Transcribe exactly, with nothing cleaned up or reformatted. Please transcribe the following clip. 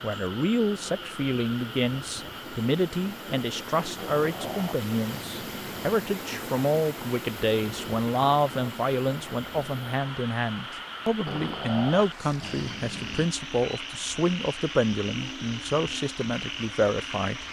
where the real sex feeling begins. Timidity and distrust are its companions. Heritage from old wicked days, when love and violence went often hand in hand. Probably in no country has the principle of the swing of the pendulum been so systematically verified.